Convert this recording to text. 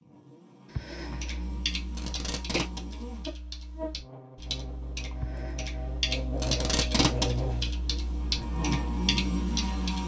(no speech)